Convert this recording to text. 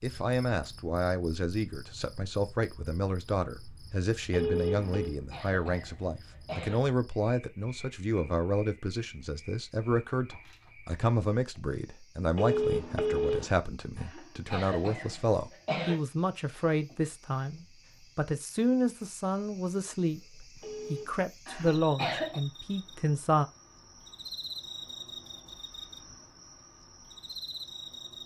If I am asked why I was as eager to set myself right with a miller's daughter, as if she had been a young lady in the higher ranks of life, I can only reply that no such view of our relative positions as this ever occurred to me. I come of a mixed breed, and I'm likely, after what has happened to me, to turn out a worthless fellow. He was much afraid this time, but as soon as the sun was asleep, he crept to the lodge and peeked inside.